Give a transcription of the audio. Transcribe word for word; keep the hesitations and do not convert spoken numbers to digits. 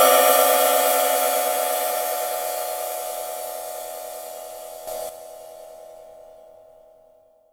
(no speech)